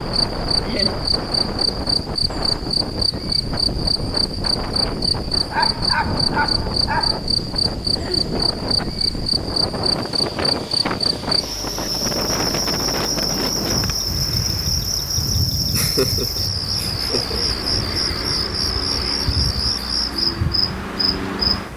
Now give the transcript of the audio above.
(no speech)